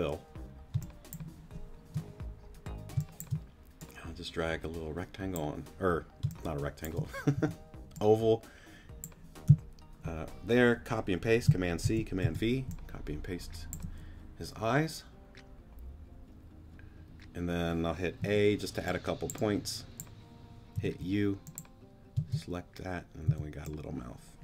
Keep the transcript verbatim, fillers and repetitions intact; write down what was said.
I'll just drag a little rectangle on, or not a rectangle, oval. Uh, there, copy and paste, Command C, Command V, copy and paste his eyes. And then I'll hit A just to add a couple points. Hit U, select that, and then we got a little mouth.